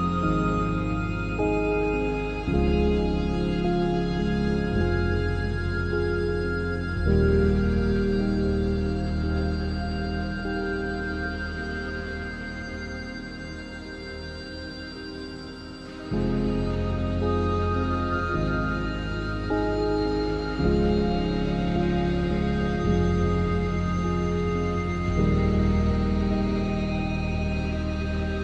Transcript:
(no speech)